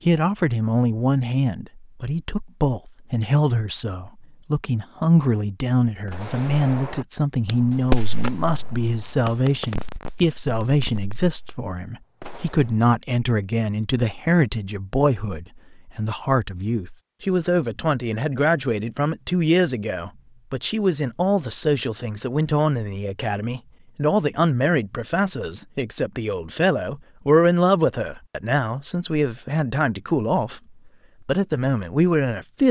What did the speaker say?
He had offered him only one hand, but he took both and held her so, looking hungrily down at her as a man looks at something he knows must be his salvation, if salvation exists for him. He could not enter again into the heritage of boyhood and the heart of youth. She was over 20 and had graduated from it 2 years ago, but she was in all the social things that went on in the academy, and all the unmarried professors, except the old fellow, were in love with her. But now, since we have had time to cool off, but at the moment we were in a